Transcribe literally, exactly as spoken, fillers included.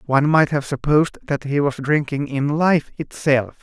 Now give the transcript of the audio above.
One might have supposed that he was drinking in life itself.